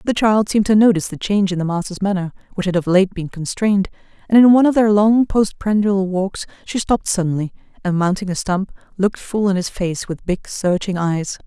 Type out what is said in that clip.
The child seemed to notice the change in the master's manner, which had of late been constrained, and in one of their long postprandial walks she stopped suddenly, and mounting a stump, looked full in his face with big searching eyes.